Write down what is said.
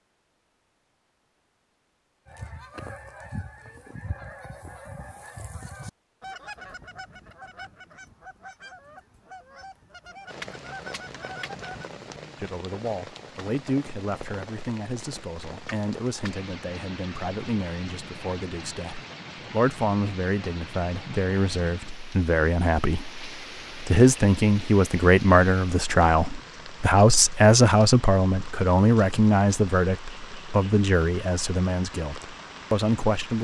Over the wall. The late Duke had left her everything at his disposal, and it was hinted that they had been privately married just before the Duke's death. Lord Fawn was very dignified, very reserved, and very unhappy. To his thinking, he was the great martyr of this trial. The House, as a House of Parliament, could only recognize the verdict of the jury as to the man's guilt. It was unquestionably